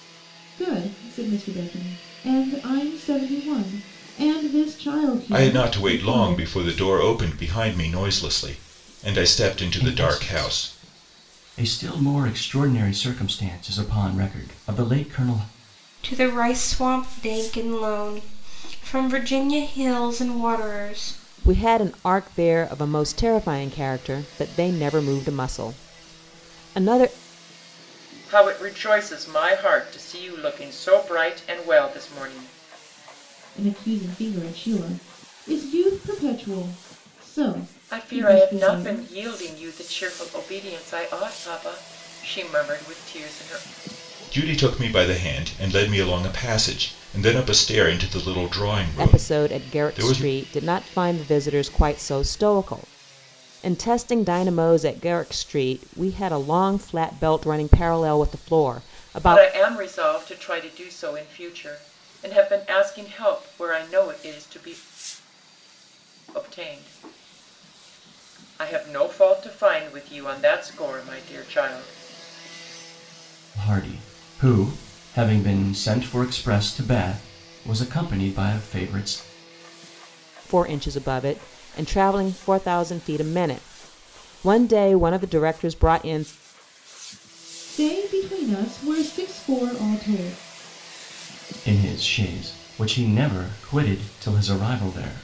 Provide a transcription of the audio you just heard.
'Good,' said Mr Bethany. 'And I'm 71. And this child here—' I had not to wait long before the door opened behind me noiselessly, and I stepped into the dark house. A still more extraordinary circumstance is upon record of the late Colonel... To the rice swamp dank and lone, from Virginia hills and waterers. We had an arc there of a most terrifying character, that they never moved a muscle. Another... How it rejoices my heart to see you looking so bright and well this morning. An accusing finger at Sheila. Is youth perpetual? So... I fear I have not been yielding you the cheerful obedience I ought, Papa, she murmured with tears in her... Judy took me by the hand and led me along a passage, and then up a stair into the little drawing room. Episode at Garrett Street did not find the visitors quite so stoical. In testing dynamos at Garrick Street, we had a long flat belt running parallel with the floor. But I am resolved to try to do so in future, and have been asking help where I know it is to be obtained. I have no fault to find with you on that score, my dear child. Hardy, who, having been sent for express to Bath, was accompanied by a favorite 4 inches above it, and traveling 4,000 feet a minute. One day, one of the directors brought in... Say, between us, we're 6'4" all told. In his chaise, which he never quitted till his arrival there.